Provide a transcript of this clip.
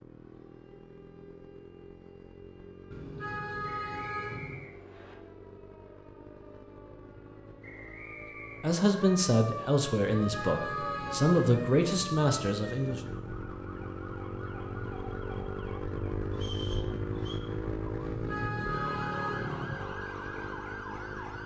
As has been said elsewhere in this book, some of the greatest masters of English